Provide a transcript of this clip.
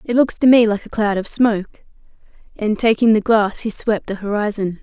It looks to me like a cloud of smoke. And taking the glass, he swept the horizon.